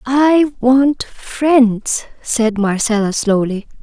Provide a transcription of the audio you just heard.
"I want friends," said Marcella slowly.